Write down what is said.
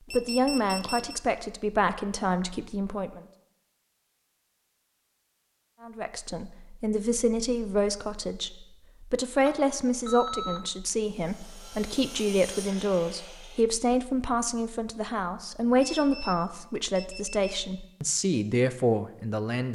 but the young man quite expected to be back in time to keep the appointment. Found Rexton in the vicinity of Rose Cottage, but afraid lest Mrs. Octagon should see him and keep Juliet within doors, he abstained from passing in front of the house and waited on the path which led to the station. See, therefore, in the land